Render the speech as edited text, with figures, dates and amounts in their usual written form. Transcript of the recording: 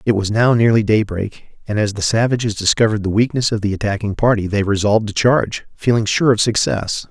It was now nearly daybreak, and as the savages discovered the weakness of the attacking party, they resolved to charge, feeling sure of success.